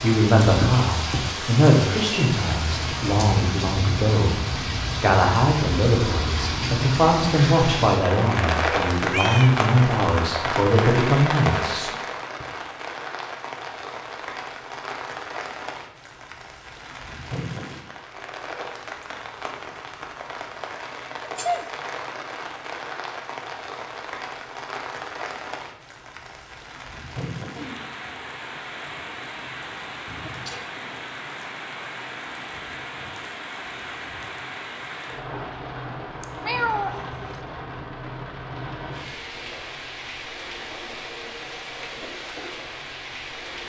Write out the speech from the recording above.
You remember how, in early Christian times, long, long ago, Galahad and Lilliput went to forest and watched by their own, through the long, long hours before they could become knights.